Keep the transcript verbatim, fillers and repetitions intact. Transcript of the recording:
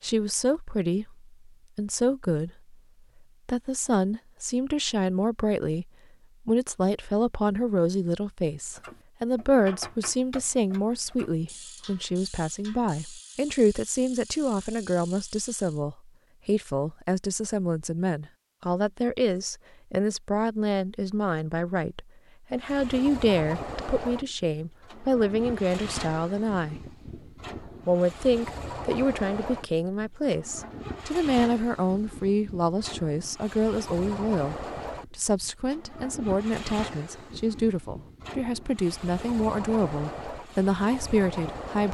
She was so pretty and so good that the sun seemed to shine more brightly when its light fell upon her rosy little face, and the birds would seem to sing more sweetly when she was passing by. In truth, it seems that too often a girl must disassemble, hateful as disassemblance in men. All that there is in this broad land is mine by right, and how do you dare to put me to shame by living in grander style than I? One would think that you were trying to be king in my place. To the man of her own free, lawless choice, a girl is always loyal. To subsequent and subordinate attachments, she is dutiful. Nature has produced nothing more adorable than the high-spirited, high